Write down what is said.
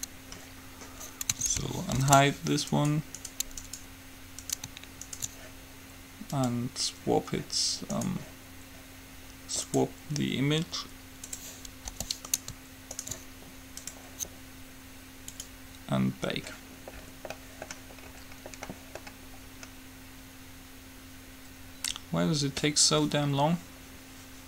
So unhide this one and swap its swap the image. And bake. Why does it take so damn long?